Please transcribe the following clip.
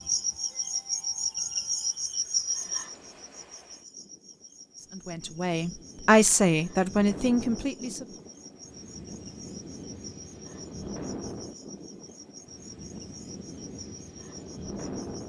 And went away. I say that when a thing completely